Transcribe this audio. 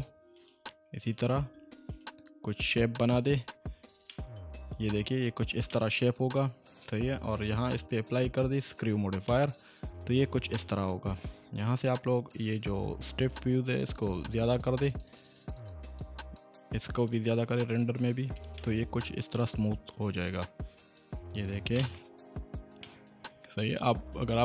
इसी तरह कुछ शेप बना दे। ये देखिए, ये कुछ इस तरह शेप होगा, सही है। और यहाँ इस पे अप्लाई कर दी स्क्रू मॉडिफायर, तो ये कुछ इस तरह होगा। यहाँ से आप लोग ये जो स्ट्रिप व्यूज है इसको ज़्यादा कर दे, इसको भी ज़्यादा करें रेंडर में भी, तो ये कुछ इस तरह स्मूथ हो जाएगा। ये देखिए, सही है। आप अगर